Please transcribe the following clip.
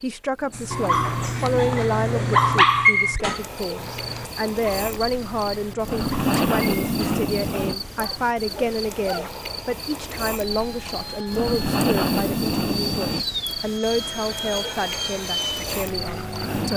He struck up the slope, following the line of the troop through the scattered force, and there, running hard and dropping quickly to my knees with steadier aim, I fired again and again, but each time a longer shot and more obscured by the intervening bush, and no telltale thud came back to cheer me on.